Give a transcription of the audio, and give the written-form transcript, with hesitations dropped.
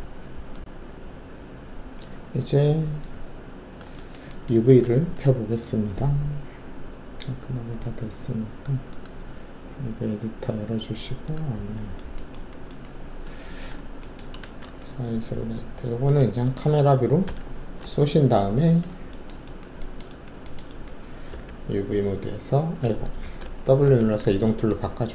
이제 UV를 펴보겠습니다. 깔끔하게 다 됐으니까 UV 에디터 열어주시고 사이즈 라이트 요거는 그냥 카메라뷰로 쏘신 다음에 UV 모드에서 W 눌러서 이동 툴로 바꿔줘.